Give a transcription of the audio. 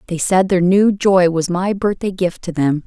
They said their new joy was my birthday gift to them.